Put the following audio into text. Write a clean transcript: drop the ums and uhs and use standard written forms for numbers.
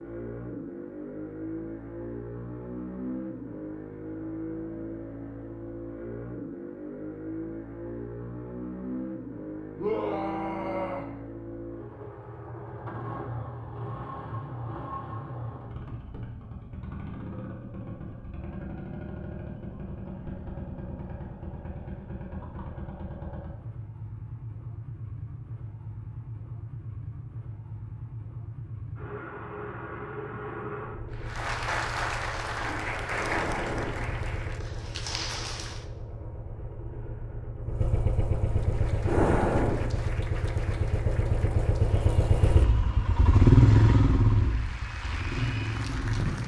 (no speech)